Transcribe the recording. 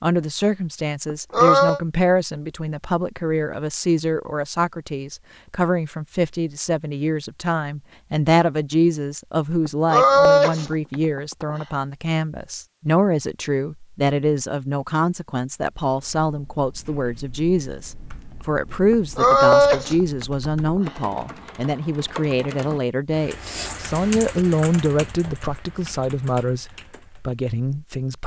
Under the circumstances, there is no comparison between the public career of a Caesar or a Socrates, covering from 50 to 70 years of time, and that of a Jesus, of whose life only one brief year is thrown upon the canvas. Nor is it true that it is of no consequence that Paul seldom quotes the words of Jesus, for it proves that the gospel of Jesus was unknown to Paul, and that he was created at a later date. Sonia alone directed the practical side of matters by getting things